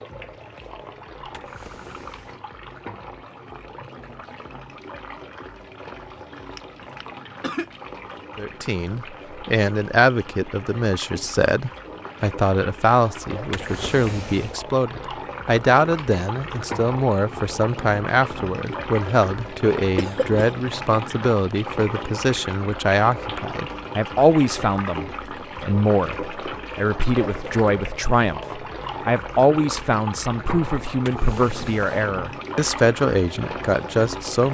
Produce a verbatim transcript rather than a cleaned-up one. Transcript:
thirteen, and an advocate of the measures said, "I thought it a fallacy which would surely be exploded." I doubted then, and still more for some time afterward, when held to a dread responsibility for the position which I occupied. I have always found them, and more. I repeat it with joy, with triumph. I have always found some proof of human perversity or error. This federal agent got just so